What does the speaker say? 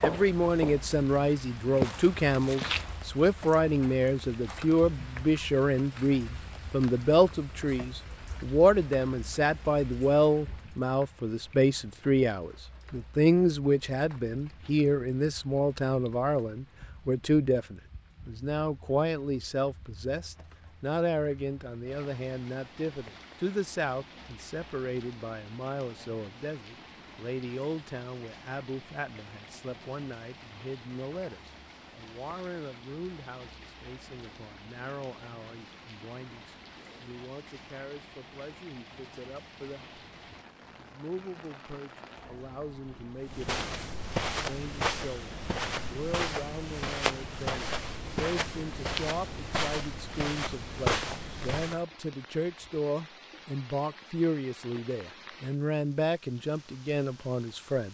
Every morning at sunrise he drove 2 camels, swift riding mares of the pure Bisharin breed, from the belt of trees, watered them, and sat by the well mouth for the space of 3 hours. The things which had been, here in this small town of Ireland, were too definite. He was now quietly self-possessed, not arrogant, on the other hand not diffident. To the south, and separated by a mile or so of desert, lay the old town where Abou Fatma had slept one night and hidden the letters. A warren of ruined houses facing upon narrow alleys and winding streets. When he wants a carriage for pleasure, he fits it up for the house. His movable perch allows him to make it change its shoulder, whirl round and round its bend, burst into sharp, excited screams of pleasure, ran up to the church door and barked furiously there, then ran back and jumped again upon his friend.